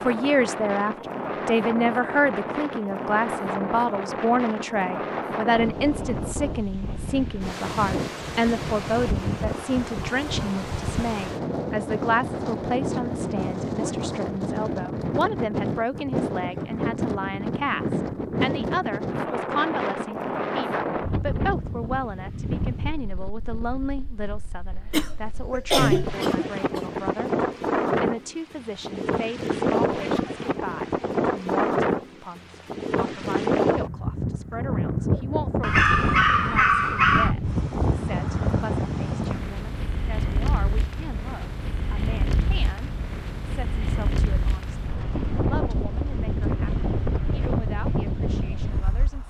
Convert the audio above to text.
For years thereafter, David never heard the clinking of glasses and bottles borne in a tray without an instant sickening sinking of the heart, and the foreboding that seemed to drench him with dismay as the glasses were placed on the stand at Mr. Stretton's elbow. One of them had broken his leg and had to lie in a cast, and the other was convalescing from a fever, but both were well enough to be companionable with the lonely little Southerner. That's what we're trying for, my brave little brother. And the two physicians bade the small patients goodbye and walked upon the street, providing a oilcloth to spread around so he won't throw the people not as dead, he said to the pleasant-faced young woman. As we are, we can love. A man can, sets himself to it honestly, love a woman and make her happy, even without the appreciation of others, and